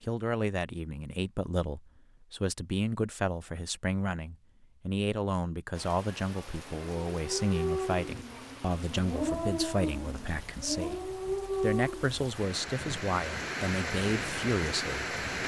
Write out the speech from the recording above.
killed early that evening and ate but little, so as to be in good fettle for his spring running, and he ate alone because all the jungle people were away singing or fighting, while the jungle forbids fighting where the pack can see. Their neck bristles were as stiff as wire, and they bayed furiously.